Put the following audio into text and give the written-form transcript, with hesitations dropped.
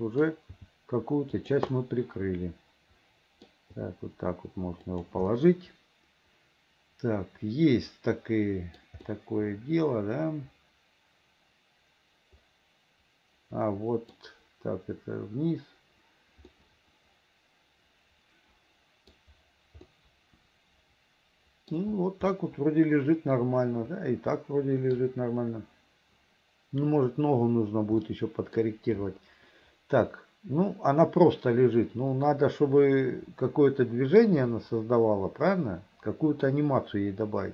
Уже какую-то часть мы прикрыли. Так, вот так вот можно его положить. Так, есть такое дело, да. А вот так, это вниз. Ну, вот так вот вроде лежит нормально, да, и так вроде лежит нормально. Ну, может, ногу нужно будет еще подкорректировать. Так, ну, она просто лежит. Ну, надо, чтобы какое-то движение она создавала, правильно? Какую-то анимацию ей добавить.